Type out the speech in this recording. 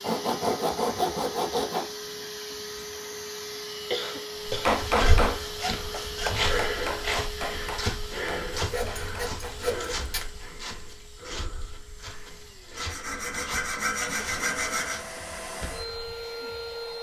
(no speech)